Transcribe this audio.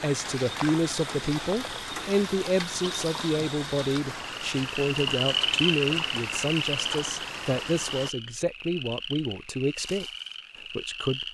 as to the fewness of the people and the absence of the able-bodied, she pointed out to me with some justice that this was exactly what we ought to expect, which could